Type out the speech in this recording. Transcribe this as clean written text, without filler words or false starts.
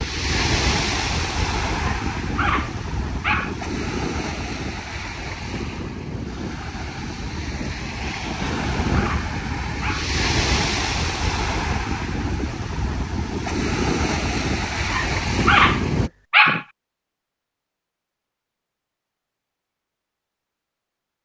(no speech)